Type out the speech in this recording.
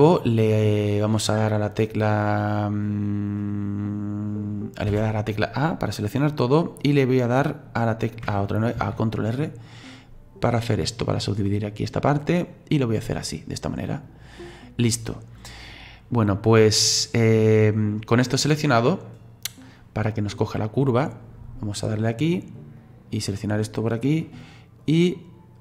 O le vamos a dar a la tecla... le voy a dar a la tecla A para seleccionar todo y le voy a dar a la tecla a control R para hacer esto, para subdividir aquí esta parte y lo voy a hacer así, de esta manera. Listo. Bueno, pues con esto seleccionado, para que nos coja la curva, vamos a darle aquí y seleccionar esto por aquí y